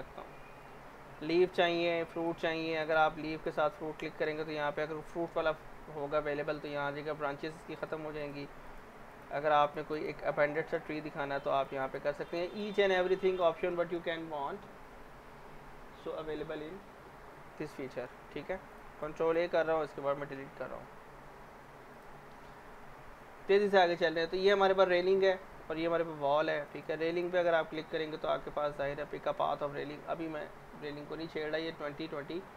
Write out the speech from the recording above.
सकता हूँ। लीफ चाहिए, फ्रूट चाहिए, अगर आप लीफ के साथ फ्रूट क्लिक करेंगे तो यहाँ पे अगर फ्रूट वाला होगा अवेलेबल तो यहाँ आ जाएगा, ब्रांचेस इसकी ख़त्म हो जाएंगी। अगर आपने कोई एक अपेंडेड सा ट्री दिखाना है तो आप यहाँ पे कर सकते हैं। Each and everything option but you can want so available in this feature. ठीक है, कंट्रोल ए कर रहा हूँ, इसके बाद मैं डिलीट कर रहा हूँ। तेज़ी से आगे चल रहे हैं तो ये हमारे पास रेलिंग है और ये हमारे पास वॉल है। ठीक है, रेलिंग पे अगर आप क्लिक करेंगे तो आपके पास जाहिर है pick a path of railing. अभी मैं रेलिंग को नहीं छेड़ रहा, ये 2020